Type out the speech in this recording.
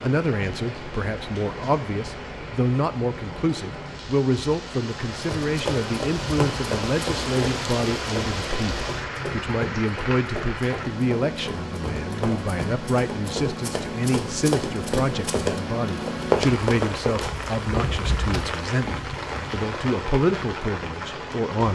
Another answer, perhaps more obvious, though not more conclusive, will result from the consideration of the influence of the legislative body over the people, which might be employed to prevent the re-election of a man who, by an upright resistance to any sinister project of that body, should have made himself obnoxious to its resentment, whether to a political privilege or honor.